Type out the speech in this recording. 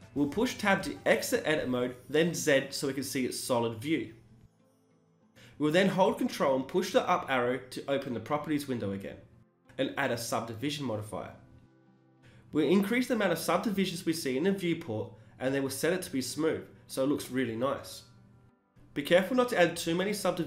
We'll push tab to exit edit mode, then Z so we can see its solid view. We'll then hold Control and push the up arrow to open the properties window again, and add a subdivision modifier. We'll increase the amount of subdivisions we see in the viewport, and then we'll set it to be smooth, so it looks really nice. Be careful not to add too many subdivisions